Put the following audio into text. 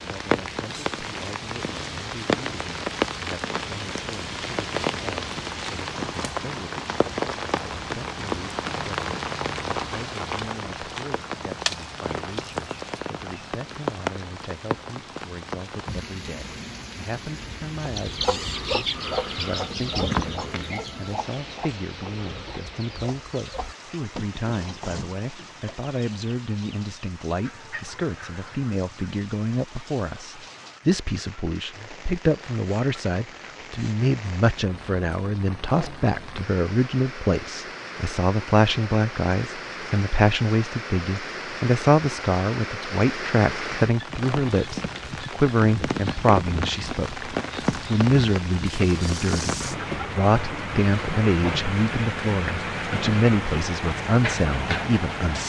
I happened to turn my eyes to as I was thinking of things, and I saw a figure below, just in plain clothes. 2 or 3 times, by the way, I thought I observed in the indistinct light the skirts of a female figure going up before us. This piece of pollution, picked up from the water side, to be made much of for an hour and then tossed back to their original place. I saw the flashing black eyes and the passion-wasted figure, and I saw the scar with its white track cutting through her lips, quivering and throbbing as she spoke. We're miserably decayed and dirty. Rot, damp, and age had weakened the flora, which in many places was unsound and even unsafe.